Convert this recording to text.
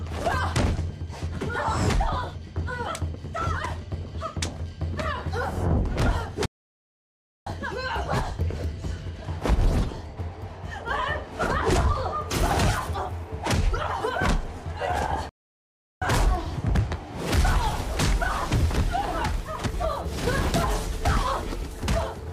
(no speech)